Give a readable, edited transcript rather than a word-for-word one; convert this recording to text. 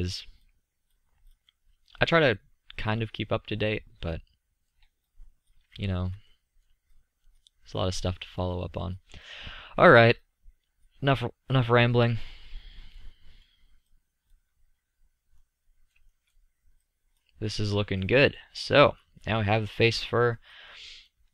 I try to kind of keep up to date, but you know, there's a lot of stuff to follow up on. Alright, enough rambling. This is looking good. So, now we have the face for